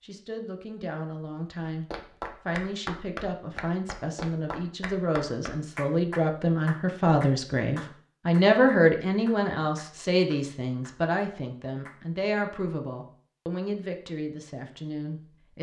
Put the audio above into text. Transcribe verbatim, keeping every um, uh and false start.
She stood looking down a long time. Finally, she picked up a fine specimen of each of the roses and slowly dropped them on her father's grave. I never heard anyone else say these things, but I think them, and they are provable. The Winged Victory this afternoon.